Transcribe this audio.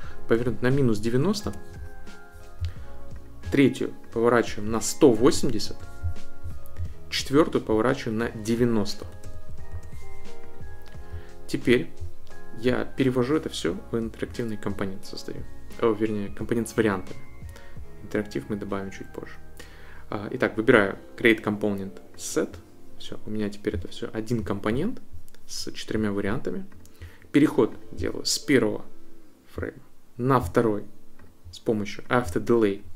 повернуть на минус 90, третью поворачиваем на 180, четвертую поворачиваем на 90. Теперь я перевожу это все в интерактивный компонент, создаю. Вернее, компонент с вариантами. Интерактив мы добавим чуть позже. Итак, выбираю Create Component Set. Все, у меня теперь это все один компонент с 4 вариантами. Переход делаю с первого фрейма на второй с помощью After Delay